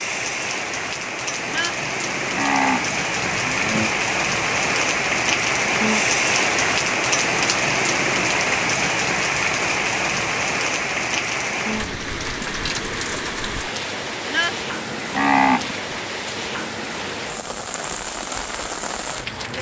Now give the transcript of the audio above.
(no speech)